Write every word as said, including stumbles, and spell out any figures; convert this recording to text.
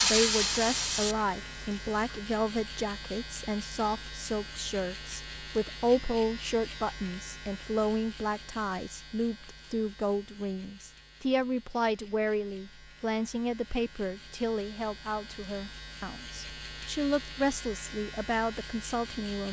They were dressed alike in black velvet jackets and soft silk shirts, with opal shirt buttons and flowing black ties looped through gold rings. Thea replied wearily, glancing at the paper Tillie held out to her. She looked restlessly about the consulting room.